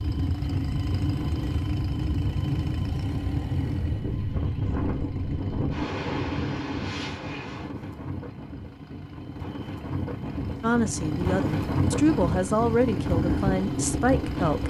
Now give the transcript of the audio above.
Shaughnessy, the other. Struble has already killed a fine spike elk